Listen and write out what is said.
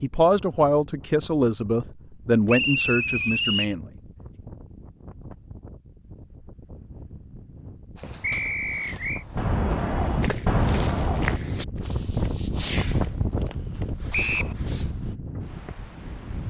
He paused a while to kiss Elizabeth, then went in search of Mr. Manley.